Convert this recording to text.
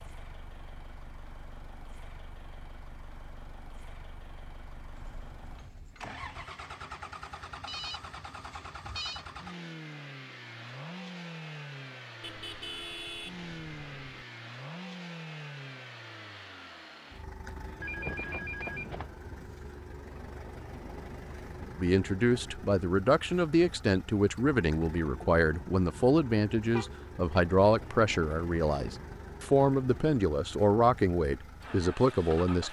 Be introduced by the reduction of the extent to which riveting will be required when the full advantages of hydraulic pressure are realized. The form of the pendulous or rocking weight is applicable in this